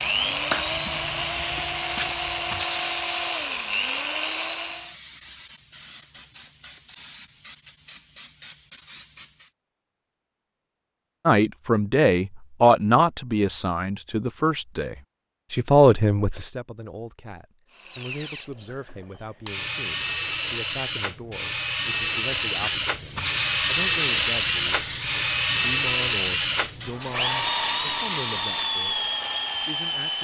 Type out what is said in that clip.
Night from day ought not to be assigned to the first day. She followed him with the step of an old cat, and was able to observe him without being seen, through a crack in the door, which was directly opposite him. I don't know exactly, Dumon or Domon, or some name of that sort. Isn't